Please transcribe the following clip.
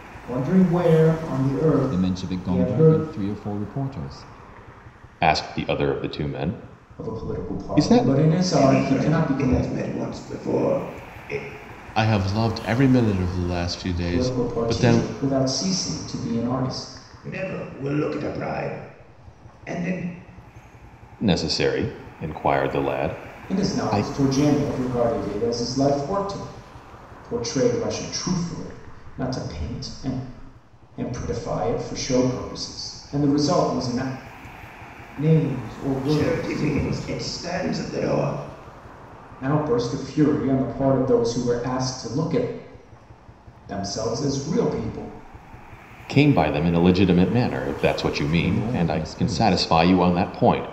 wondering where on the earth the Menshevik Gombrich and 3 or 4 reporters, asked the other of the 2 men. Of a political party. Is that? But in his art, he cannot be met once before. I have loved every minute of the last few days, but then without ceasing to be an artist. Never will look at a bride, and then necessary? Inquired the lad. In his novels, Turgenev regarded it as his life work to portray Russia truthfully, not to paint and prettify it for show purposes. And the result was not names or words. It stands at the door. An outburst of fury on the part of those who were asked to look at themselves as real people. Came by them in a legitimate manner, if that's what you mean, and I can satisfy you on that point.